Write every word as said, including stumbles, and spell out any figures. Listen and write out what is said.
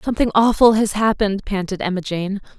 Something awful has happened, panted Emma Jane.